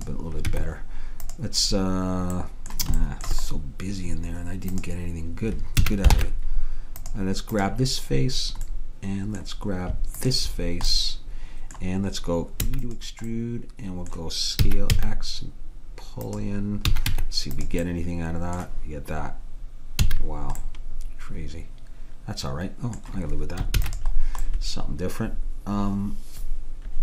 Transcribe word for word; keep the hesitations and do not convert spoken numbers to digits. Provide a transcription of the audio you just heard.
but a little bit better. Let's, uh, ah, it's so busy in there and I didn't get anything good, good out of it. And let's grab this face and let's grab this face and let's go E to extrude and we'll go scale X and pull in. Let's see if we get anything out of that. We get that. Wow, crazy. That's all right. Oh, I can live with that. Something different. Um,